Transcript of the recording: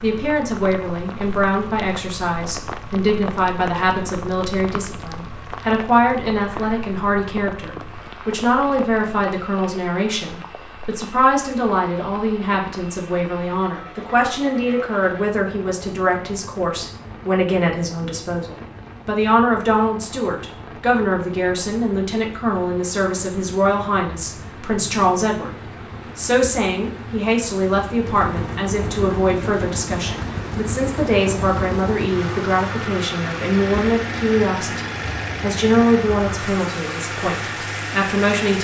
The appearance of Waverley, embrowned by exercise, and dignified by the habits of military discipline, had acquired an athletic and hardy character, which not only verified the colonel's narration, but surprised and delighted all the inhabitants of Waverley Honour. The question indeed occurred whither he was to direct his course when again at his own disposal. "By the honour of Donald Stewart, Governor of the garrison and Lieutenant Colonel in the service of his Royal Highness Prince Charles Edward." So saying, he hastily left the apartment as if to avoid further discussion. But since the days of our grandmother Eve the gratification of inordinate curiosity has generally borne its penalty in this point. After motioning